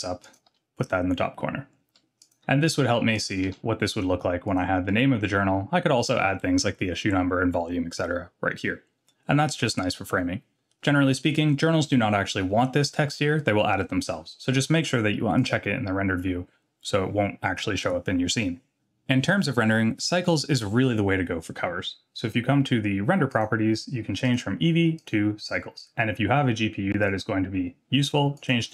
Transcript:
up, put that in the top corner. And this would help me see what this would look like when I had the name of the journal. I could also add things like the issue number and volume, etc. right here. And that's just nice for framing. Generally speaking, journals do not actually want this text here, they will add it themselves. So just make sure that you uncheck it in the rendered view so it won't actually show up in your scene. In terms of rendering, cycles is really the way to go for covers. So if you come to the render properties, you can change from Eevee to cycles. And if you have a GPU that is going to be useful, change